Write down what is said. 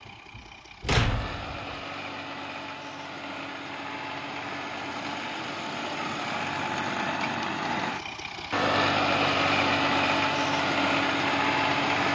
(no speech)